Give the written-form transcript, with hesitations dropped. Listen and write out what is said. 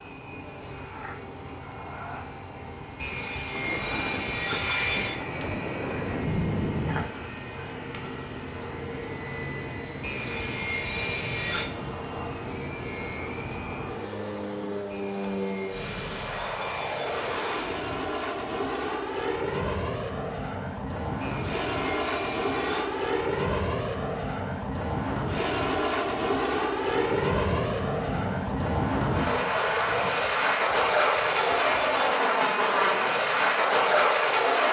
(no speech)